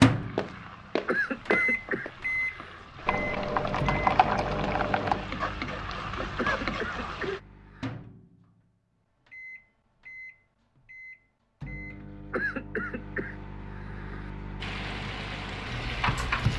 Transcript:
(no speech)